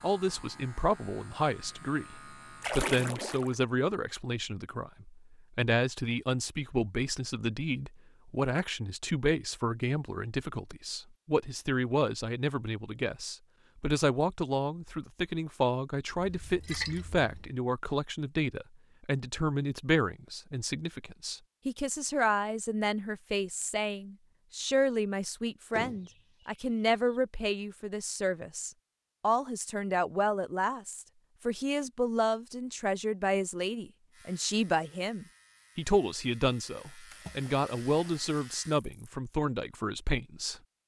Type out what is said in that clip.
All this was improbable in the highest degree. But then, so was every other explanation of the crime. And as to the unspeakable baseness of the deed, what action is too base for a gambler in difficulties? What his theory was, I had never been able to guess. But as I walked along through the thickening fog, I tried to fit this new fact into our collection of data and determine its bearings and significance. He kisses her eyes and then her face, saying, "Surely, my sweet friend, I can never repay you for this service. All has turned out well at last, for he is beloved and treasured by his lady, and she by him." He told us he had done so, and got a well-deserved snubbing from Thorndyke for his pains.